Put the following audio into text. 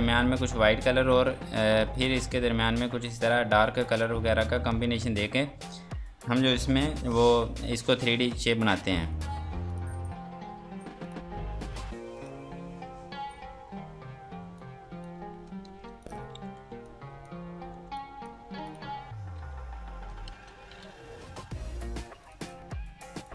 दरमियान में कुछ वाइट कलर और फिर इसके दरमियान में कुछ इस तरह डार्क कलर वगैरह का कॉम्बिनेशन देके हम जो इसमें वो इसको 3D शेप बनाते हैं।